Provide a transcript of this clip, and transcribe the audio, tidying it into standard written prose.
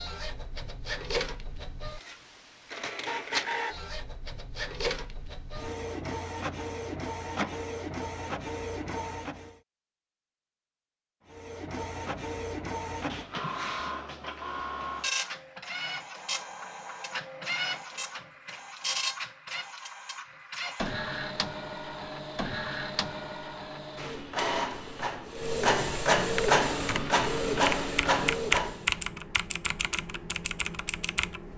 (no speech)